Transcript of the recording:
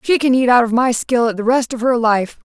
She can eat out of my skillet the rest of her life.